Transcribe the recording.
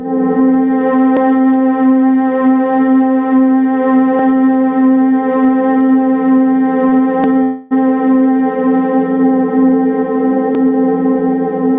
(no speech)